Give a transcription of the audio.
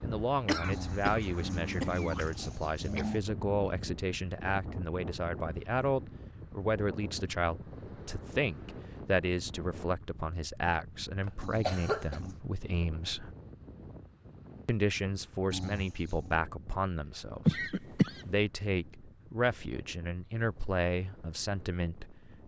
In the long run, its value is measured by whether it supplies a mere physical excitation to act in the way desired by the adult, or whether it leads the child to think, that is, to reflect upon his acts and impregnate them with aims. Conditions force many people back upon themselves. They take refuge in an interplay of sentiment